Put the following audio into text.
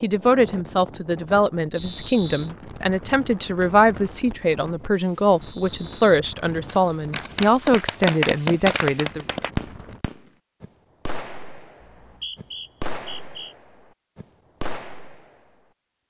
He devoted himself to the development of his kingdom and attempted to revive the sea trade on the Persian Gulf, which had flourished under Solomon. He also extended and redecorated the